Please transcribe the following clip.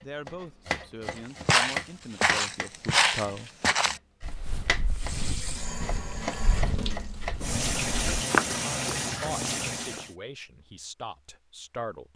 They are both subservient to a more intimate quality of Fu-Tao. Situation, he stopped, startled.